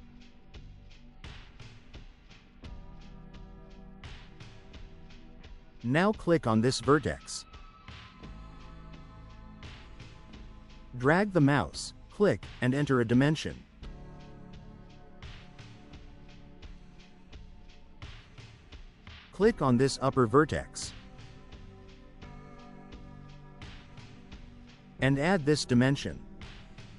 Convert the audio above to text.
Now click on this vertex. Drag the mouse, click, and enter a dimension. Click on this upper vertex. And add this dimension.